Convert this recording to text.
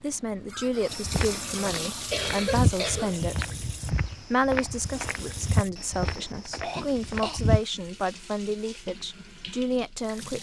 This meant that Juliet was to give the money, and Basil to spend it. Mallow was disgusted with his candid selfishness. Gleaned from observation by the friendly leafage, Juliet turned quickly